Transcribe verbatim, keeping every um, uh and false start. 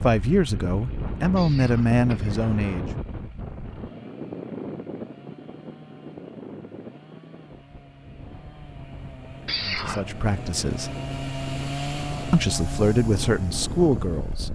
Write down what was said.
Five years ago, Emil met a man of his own age. Such practices. Consciously flirted with certain schoolgirls.